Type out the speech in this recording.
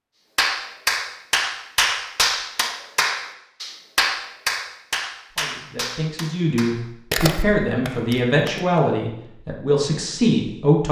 The things that you do, prepare them for the eventuality that we'll succeed, O